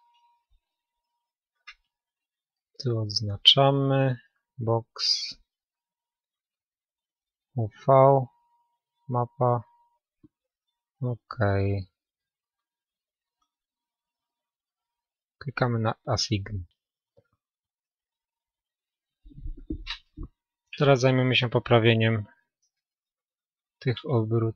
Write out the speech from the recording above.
Tu odznaczamy box UV, mapa, OK. Klikamy na Assign. Teraz zajmiemy się poprawieniem tych obrót